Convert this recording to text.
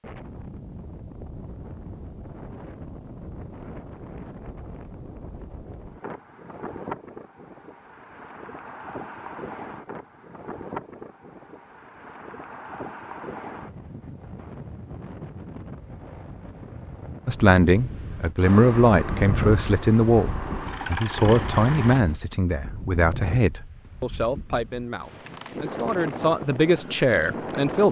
First landing, a glimmer of light came through a slit in the wall, and he saw a tiny man sitting there without a head. Shelf, pipe in mouth, and Stoddard sought the biggest chair and filled